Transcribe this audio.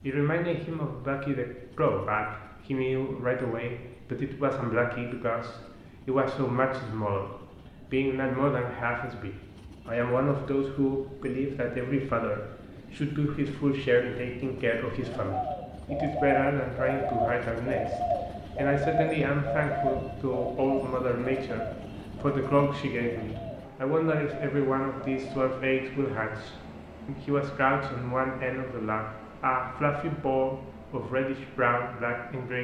It reminded him of Blackie the Crow, but he knew right away that it wasn't Blackie because it was so much smaller, being not more than half as big. I am one of those who believe that every father should do his full share in taking care of his family. It is better than trying to hide our nest, and I certainly am thankful to old Mother Nature for the crow she gave me. I wonder if every one of these 12 eggs will hatch. He was crouched on one end of the log, a fluffy ball of reddish-brown, black and gray